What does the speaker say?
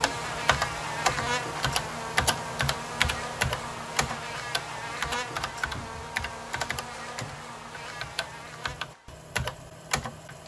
(no speech)